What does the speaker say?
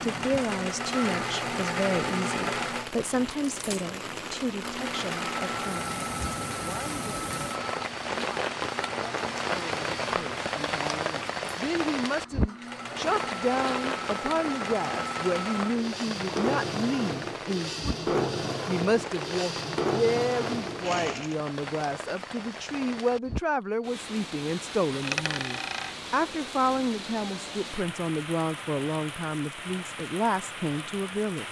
To theorize too much is very easy, but sometimes fatal to detection of crime. Then he must have jumped down upon the grass where he knew he would not leave any footprints. He must have walked very quietly on the grass up to the tree where the traveler was sleeping and stolen the money. After following the camel's footprints on the ground for a long time, the police at last came to a village.